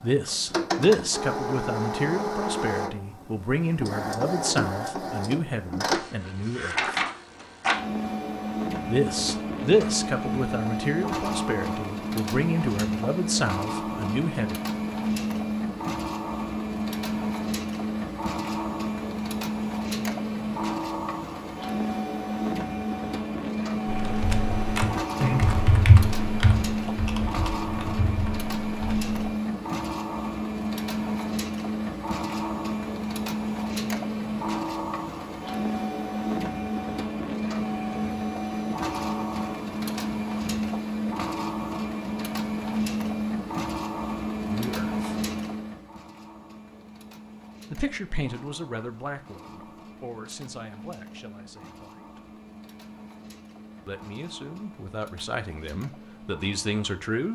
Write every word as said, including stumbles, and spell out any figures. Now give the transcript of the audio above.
This, this, coupled with our material prosperity, will bring into our beloved South a new heaven and a new earth. This, this, coupled with our material prosperity, will bring into our beloved South a new heaven. The picture painted was a rather black one, or since I am black, shall I say white. Let me assume, without reciting them, that these things are true.